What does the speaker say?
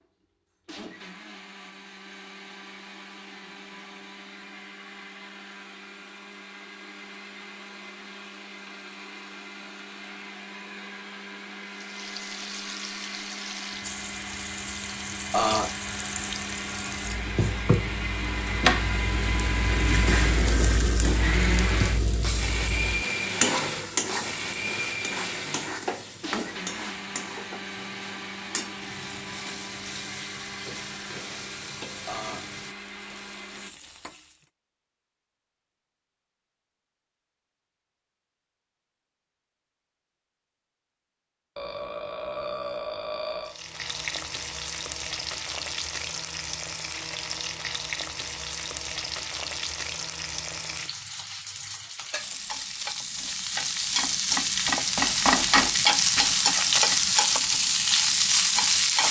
Okay. Uh, uh,